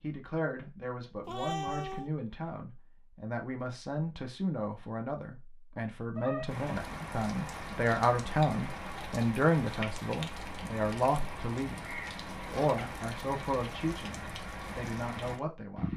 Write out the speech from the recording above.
He declared there was but one large canoe in town, and that we must send to Suno for another, and for men to warn them they are out of town, and during the festival they are loth to leave, or are so full of cheating they do not know what they want.